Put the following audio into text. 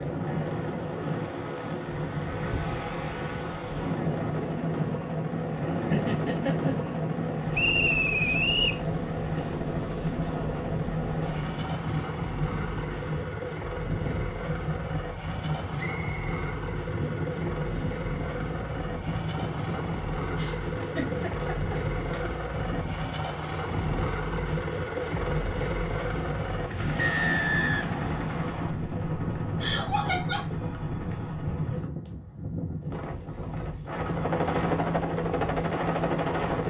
(no speech)